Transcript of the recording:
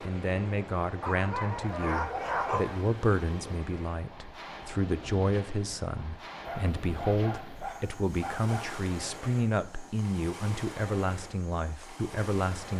And then may God grant unto you that your burdens may be light through the joy of his Son. And behold, it will become a tree springing up in you unto everlasting life, to everlasting